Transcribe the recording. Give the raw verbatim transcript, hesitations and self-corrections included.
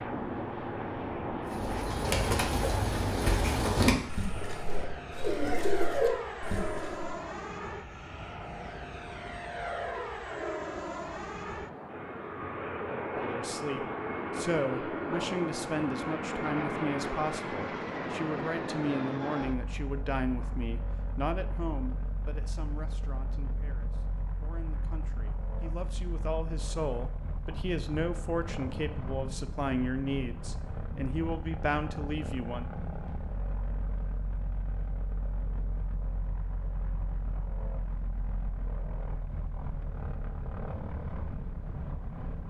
Sleep. So, wishing to spend as much time with me as possible, she would write to me in the morning that she would dine with me, not at home, but at some restaurant in Paris, or in the country. He loves you with all his soul, but he has no fortune capable of supplying your needs, and he will be bound to leave you one.